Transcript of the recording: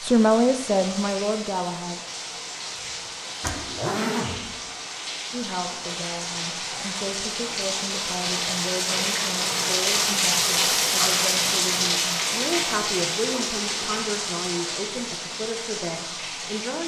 Sir Melias said, "My Lord Galahad." He howled for Galahad, and faces his horse and departed, and rode many times forward and backward, as if then for the reason. Many a copy of William Ponder's volumes open at the foot of her bed, and drawn